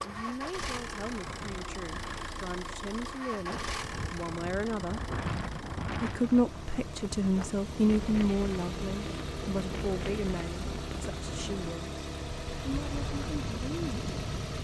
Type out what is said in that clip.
You may as well tell me the truth, for I'm determined to learn it, one way or another. He could not picture to himself anything more lovely, but a poor beggar maid, such as she was.